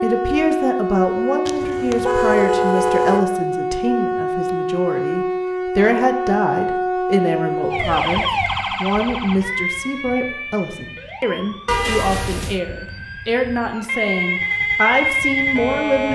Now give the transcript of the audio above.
It appears that about 100 years prior to Mr. Ellison's attainment of his majority, there had died, in a remote province, one Mr. Seabright Ellison. Byron, who often erred not in saying, "I've seen more living